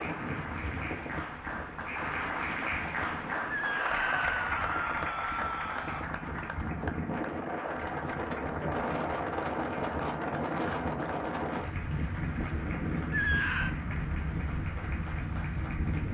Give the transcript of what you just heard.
(no speech)